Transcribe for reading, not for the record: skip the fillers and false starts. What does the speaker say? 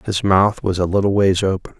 His mouth was a little ways open.